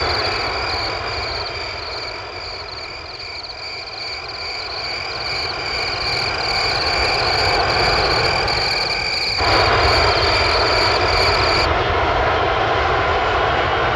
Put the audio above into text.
(no speech)